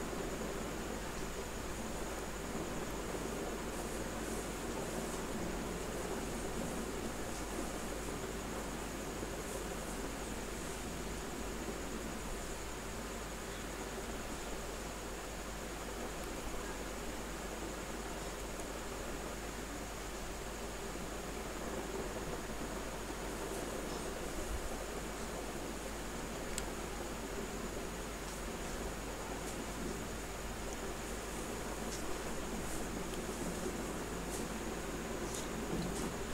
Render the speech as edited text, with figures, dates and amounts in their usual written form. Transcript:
(no speech)